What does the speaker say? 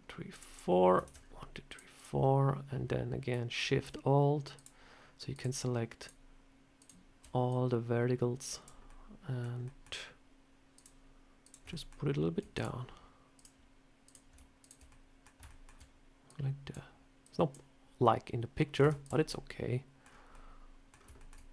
3, 4, 1, 2, 3, 4, and then again Shift Alt, so you can select all the verticals and just put it a little bit down like that. It's not like in the picture, but it's okay.